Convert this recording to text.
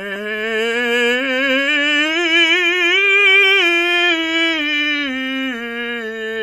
(no speech)